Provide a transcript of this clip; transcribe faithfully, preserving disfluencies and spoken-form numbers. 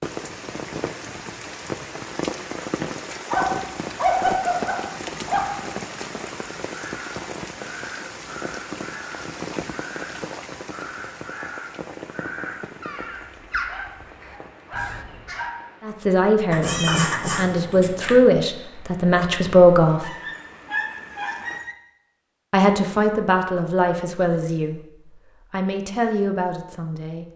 That's it, I've heard it now, and it was through it that the match was broke off. I had to fight the battle of life as well as you. I may tell you about it someday.